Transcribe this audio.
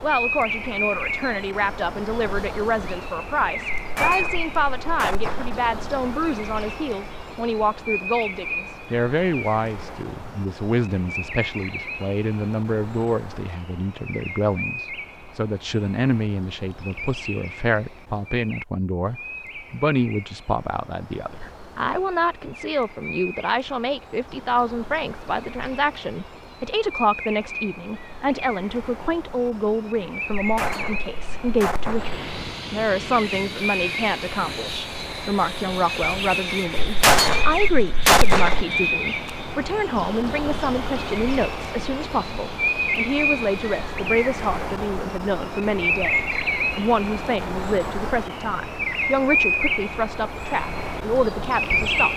Well, of course, you can't order eternity wrapped up and delivered at your residence for a price. But I've seen Father Time get pretty bad stone bruises on his heels when he walks through the gold diggings. They are very wise, too, and this wisdom is especially displayed in the number of doors they have at each of their dwellings, so that should an enemy in the shape of a pussy or a ferret pop in at one door, Bunny would just pop out at the other. I will not conceal from you that I shall make 50,000 francs by the transaction. At 8 o'clock the next evening, Aunt Ellen took a quaint old gold ring from a moth-eaten case and gave it to Richard. There are some things that money can't accomplish, remarked young Rockwell rather gloomily. I agree, said the Marquis soothingly. Return home and bring the sum in question in notes as soon as possible. And here was laid to rest the bravest heart that England had known for many a day, and one whose fame has lived to the present time. Young Richard quickly thrust up the trap and ordered the cabin to stop.